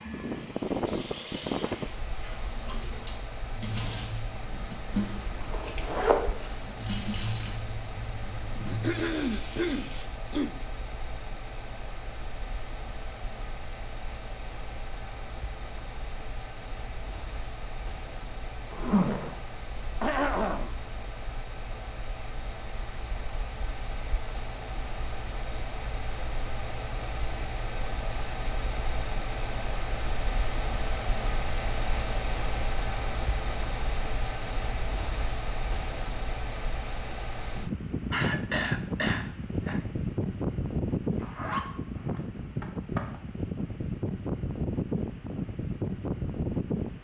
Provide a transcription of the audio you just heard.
(no speech)